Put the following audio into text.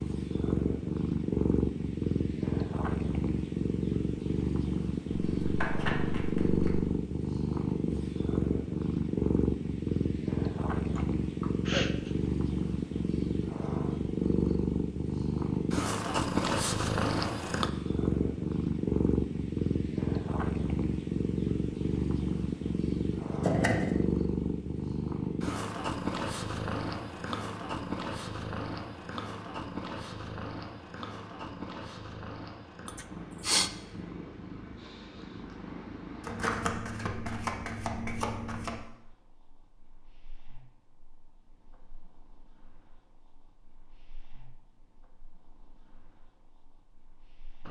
(no speech)